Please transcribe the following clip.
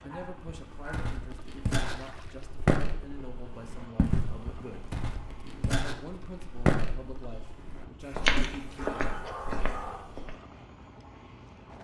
I never push a private interest if it is not justified and ennobled by some law of public good. Because I have one principle in my public life, which I shall keep to the end.